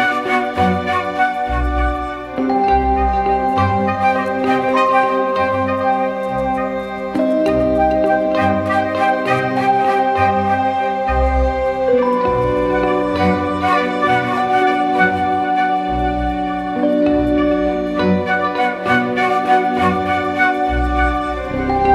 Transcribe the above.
(no speech)